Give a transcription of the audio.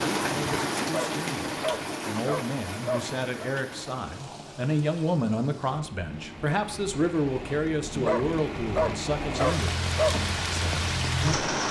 An old man who sat at Eric's side, and a young woman on the crossbench. Perhaps this river will carry us to a whirlpool and suck us under.